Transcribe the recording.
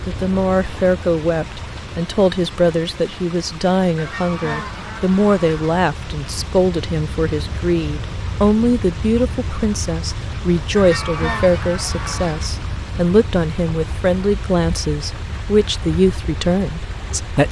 But the more Ferko wept and told his brothers that he was dying of hunger, the more they laughed and scolded him for his greed. Only the beautiful princess rejoiced over Ferko's success and looked on him with friendly glances, which the youth returned.